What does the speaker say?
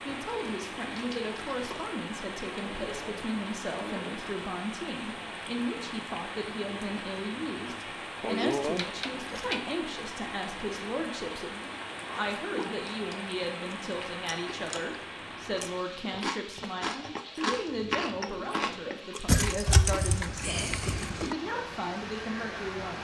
He told his friend that a correspondence had taken place between himself and Mr. Bonteen, in which he thought that he had been ill-used, and as to which he was quite anxious to ask his lordship's opinion. I heard that you and he had been tilting at each other, said Lord Cantrip, smiling. Being the general barometer of the party as regarded himself, he did not find that the Mercury